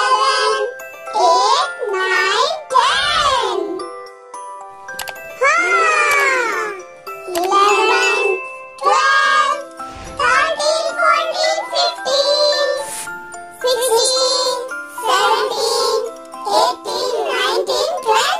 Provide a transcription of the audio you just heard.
(no speech)